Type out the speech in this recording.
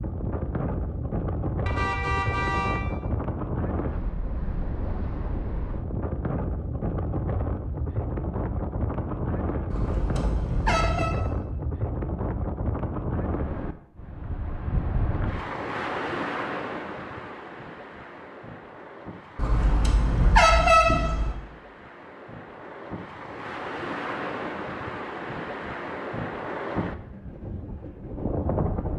(no speech)